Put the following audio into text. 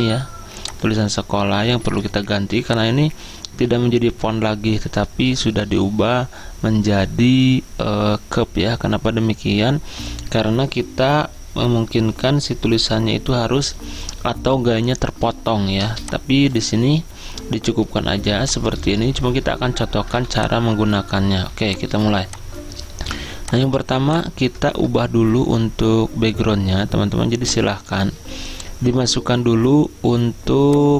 ya, tulisan sekolah yang perlu kita ganti karena ini tidak menjadi font lagi tetapi sudah diubah menjadi curve ya. Kenapa demikian? Karena kita memungkinkan si tulisannya itu harus atau gayanya terpotong ya, tapi di sini dicukupkan aja seperti ini. Cuma kita akan contohkan cara menggunakannya. Oke, kita mulai. Nah, yang pertama kita ubah dulu untuk backgroundnya teman-teman. Jadi silahkan dimasukkan dulu untuk